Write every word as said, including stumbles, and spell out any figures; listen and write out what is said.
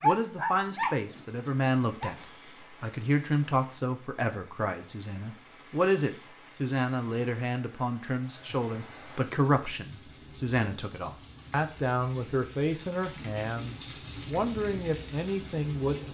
What is the finest face that ever man looked at? I could hear Trim talk so forever, cried Susanna. What is it? Susanna laid her hand upon Trim's shoulder. But corruption. Susanna took it off. Sat down with her face in her hands, wondering if anything would